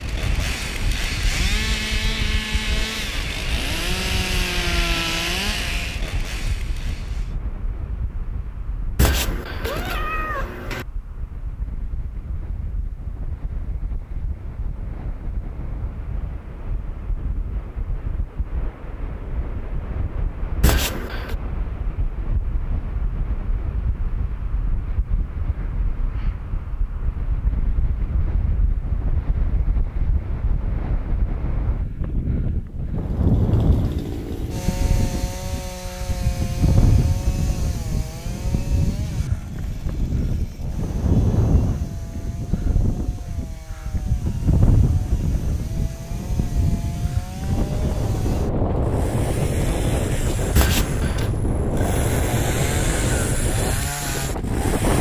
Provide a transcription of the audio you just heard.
(no speech)